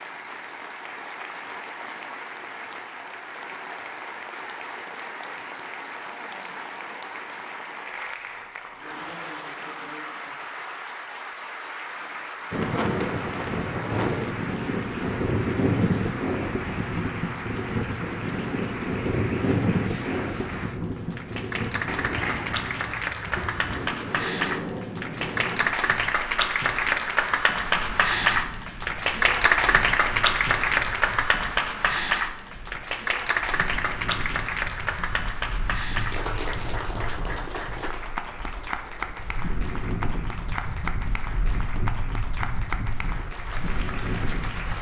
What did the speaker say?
(no speech)